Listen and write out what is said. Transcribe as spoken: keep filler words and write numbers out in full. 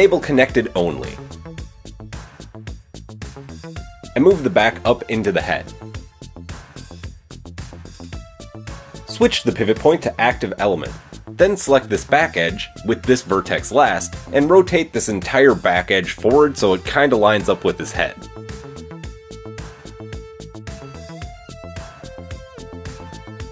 Enable connected only. And move the back up into the head. Switch the pivot point to active element. Then select this back edge, with this vertex last, and rotate this entire back edge forward so it kinda lines up with his head.